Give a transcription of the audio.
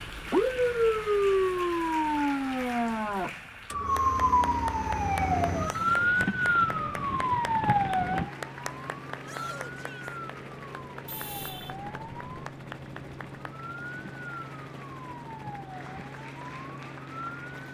(no speech)